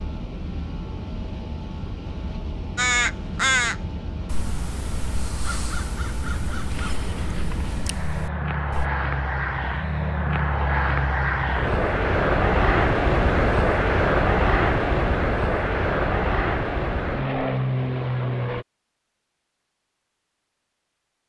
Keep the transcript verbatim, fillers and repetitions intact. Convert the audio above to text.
(no speech)